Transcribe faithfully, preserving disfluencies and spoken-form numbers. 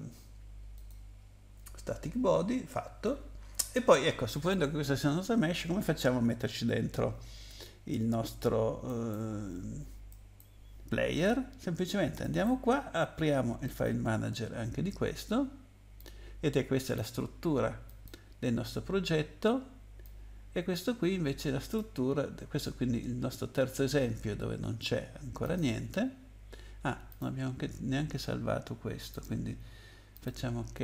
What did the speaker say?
static body, fatto. E poi ecco, supponendo che questa sia la nostra mesh, come facciamo a metterci dentro il nostro eh, player? Semplicemente andiamo qua, apriamo il file manager anche di questo, vedete questa è la struttura del nostro progetto, e questo qui invece è la struttura, questo quindi il nostro terzo esempio dove non c'è ancora niente. Ah, non abbiamo neanche salvato questo, quindi facciamo che